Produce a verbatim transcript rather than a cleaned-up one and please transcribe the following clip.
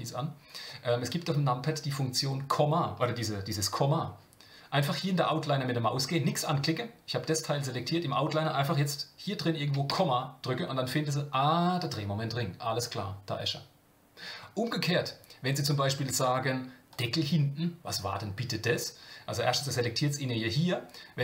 an. Ähm, es gibt auf dem Numpad die Funktion Komma oder diese, dieses Komma. Einfach hier in der Outliner mit der Maus gehen, nichts anklicken. Ich habe das Teil selektiert im Outliner, einfach jetzt hier drin irgendwo Komma drücke und dann findet Sie, ah, der Drehmomentring, alles klar, da ist er. Umgekehrt, wenn Sie zum Beispiel sagen, Deckel hinten, was war denn bitte das? Also erstens selektiert es Ihnen hier. Wenn